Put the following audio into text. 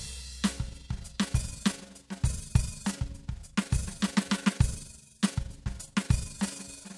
(no speech)